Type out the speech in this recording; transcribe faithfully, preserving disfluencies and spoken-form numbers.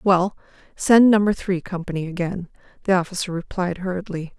Well, send number three company again, the officer replied hurriedly.